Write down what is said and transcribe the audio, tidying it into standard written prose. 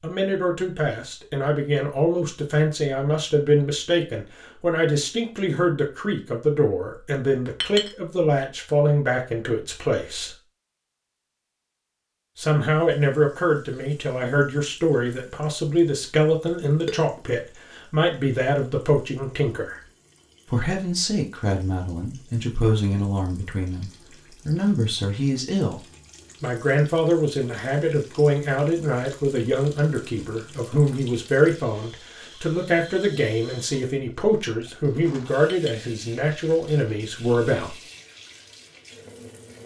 A minute or two passed, and I began almost to fancy I must have been mistaken, when I distinctly heard the creak of the door, and then the click of the latch falling back into its place. Somehow it never occurred to me till I heard your story that possibly the skeleton in the chalk pit might be that of the poaching tinker. For heaven's sake, cried Madeline, interposing in alarm between them. Remember, sir, he is ill. My grandfather was in the habit of going out at night with a young underkeeper, of whom he was very fond, to look after the game and see if any poachers, whom he regarded as his natural enemies, were about.